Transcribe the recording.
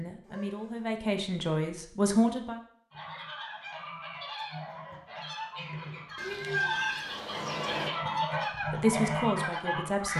amid all her vacation joys, was haunted by... But this was caused by Gilbert's absence.